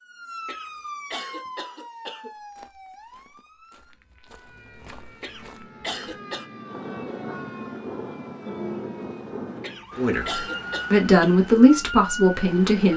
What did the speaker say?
We're done with the least possible pain to him.